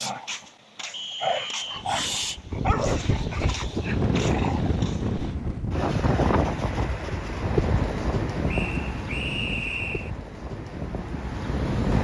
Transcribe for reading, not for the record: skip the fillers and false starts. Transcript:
(no speech)